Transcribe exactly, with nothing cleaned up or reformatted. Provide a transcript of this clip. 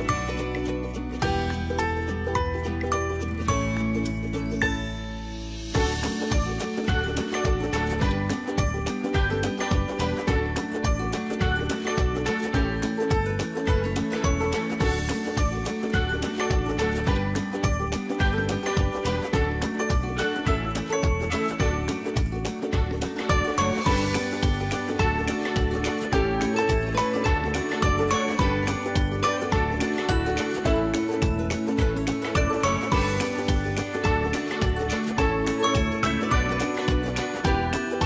(no speech)